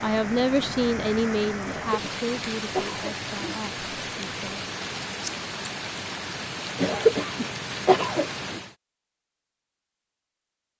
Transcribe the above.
I have never seen any maiden half so beautiful as thou hast, he said.